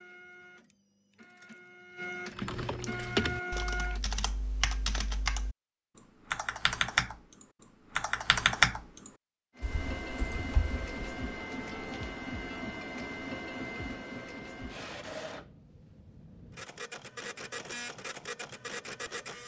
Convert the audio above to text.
(no speech)